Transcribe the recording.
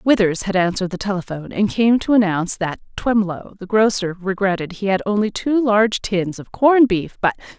Withers had answered the telephone and came to announce that Twemlow, the grocer, regretted he had only 2 large tins of corned beef, but